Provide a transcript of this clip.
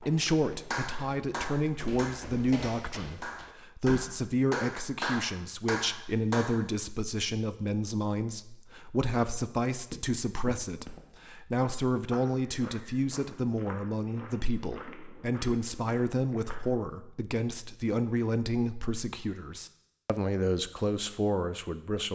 In short, the tide turning towards the new doctrine, those severe executions which, in another disposition of men's minds, would have sufficed to suppress it, now served only to diffuse it the more among the people, and to inspire them with horror against the unrelenting persecutors. Suddenly those close forests would bristle